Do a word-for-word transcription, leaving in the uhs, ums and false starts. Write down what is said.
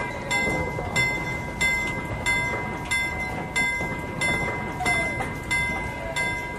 (no speech)